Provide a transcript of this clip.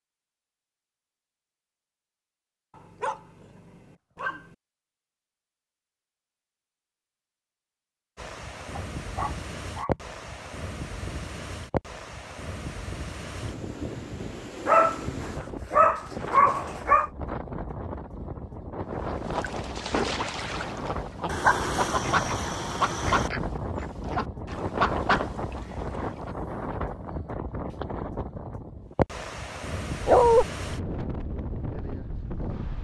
(no speech)